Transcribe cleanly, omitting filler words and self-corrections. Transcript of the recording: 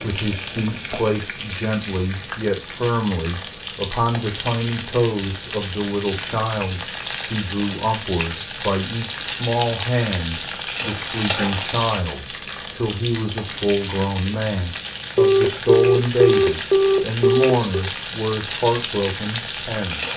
with his feet placed gently yet firmly upon the tiny toes of the little child, he drew upward by each small hand the sleeping child, till he was a full-grown man. Of the stolen baby, and the mourners were as heartbroken as